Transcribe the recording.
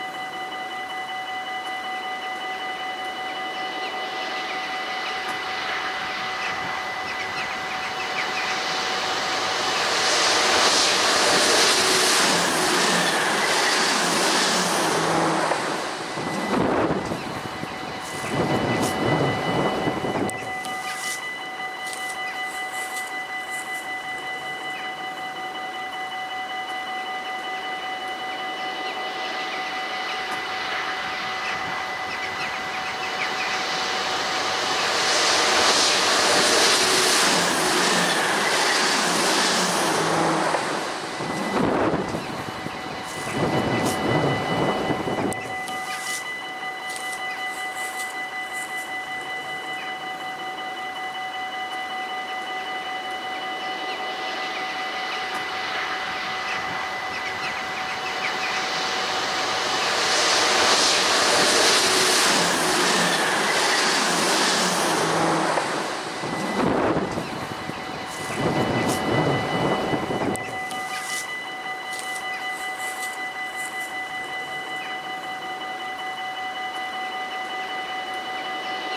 (no speech)